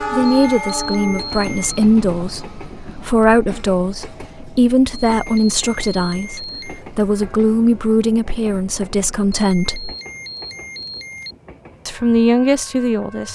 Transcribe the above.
They needed this gleam of brightness indoors, for out of doors, even to their uninstructed eyes, there was a gloomy, brooding appearance of discontent. From the youngest to the oldest,